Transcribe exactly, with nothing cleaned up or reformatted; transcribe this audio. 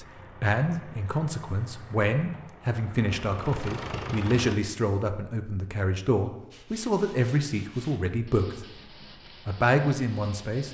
And, in consequence, when, having finished our coffee, we leisurely strolled up and opened the carriage door, we saw that every seat was already booked. A bag was in one space,